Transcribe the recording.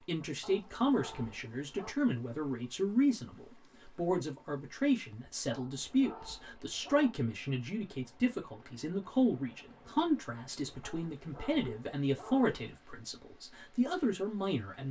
Interstate commerce commissioners determine whether rates are reasonable. Boards of arbitration settle disputes. The Strike Commission adjudicates difficulties in the coal region. Contrast is between the competitive and the authoritative principles. The others are minor and